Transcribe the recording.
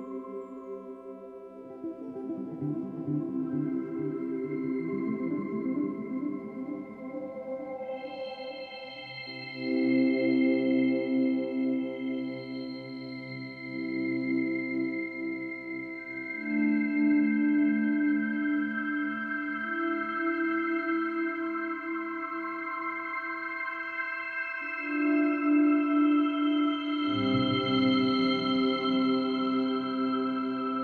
(no speech)